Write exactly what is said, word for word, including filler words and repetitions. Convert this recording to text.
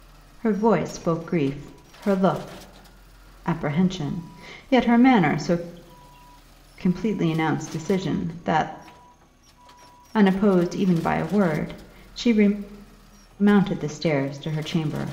Her voice spoke grief, her look apprehension, yet her manner so completely announced decision, that, unopposed even by a word, she remounted the stairs to her chamber.